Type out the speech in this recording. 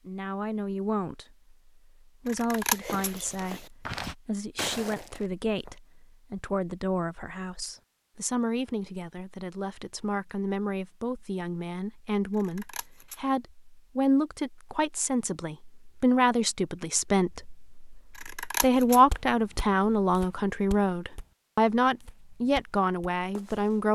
"Now I know you won't," was all he could find to say, as she went through the gate and toward the door of her house. The summer evening together that had left its mark on the memory of both the young man and woman had, when looked at quite sensibly, been rather stupidly spent. They had walked out of town along a country road. "I have not yet gone away, but I'm growing